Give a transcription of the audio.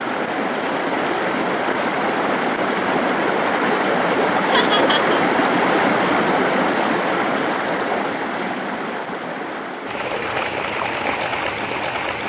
(no speech)